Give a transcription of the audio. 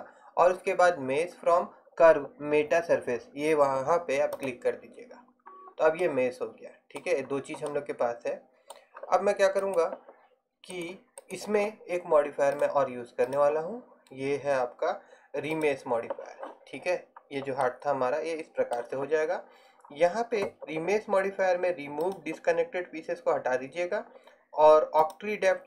और उसके बाद mesh from curve Meta surface, ये वहाँ पे आप क्लिक कर दीजिएगा। तो अब ये मेश हो गया, ठीक है। 2 चीज़ हम लोग के पास है। अब मैं क्या करूँगा कि इसमें एक मॉडिफायर मैं और यूज़ करने वाला हूँ, ये है आपका रीमेश मॉडिफायर, ठीक है। ये जो हार्ट था हमारा ये इस प्रकार से हो जाएगा। यहाँ पे रीमेश मॉडिफायर में रिमूव डिस्कनेक्टेड पीसेस को हटा दीजिएगा और ऑक्ट्री डेप्थ